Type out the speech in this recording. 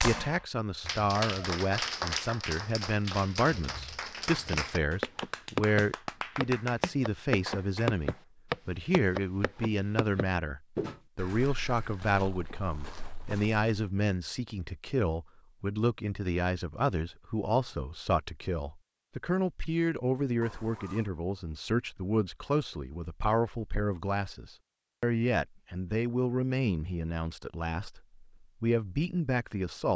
The attacks on the Star of the West and Sumter had been bombardments, distant affairs, where he did not see the face of his enemy. But here it would be another matter. The real shock of battle would come, and the eyes of men seeking to kill would look into the eyes of others who also sought to kill. The colonel peered over the earthwork at intervals and searched the woods closely with a powerful pair of glasses. "There yet, and they will remain," he announced at last. "We have beaten back the assault